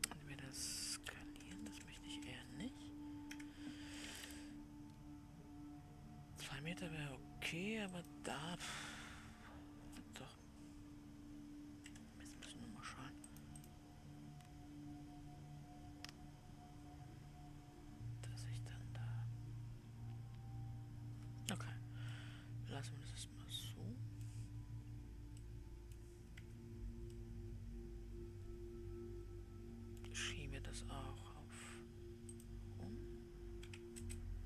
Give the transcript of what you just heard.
Entweder skalieren, das möchte ich eher nicht. 2 Meter wäre okay, aber da... Doch. Jetzt müssen wir mal schauen. Dass ich dann da... Okay. Lassen wir das erstmal so. Schiebe das auch auf.